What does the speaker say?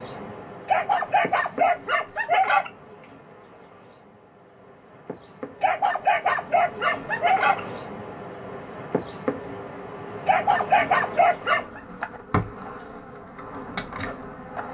(no speech)